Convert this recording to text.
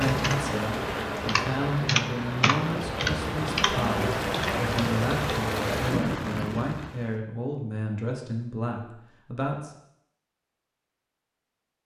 Old man dressed in black, about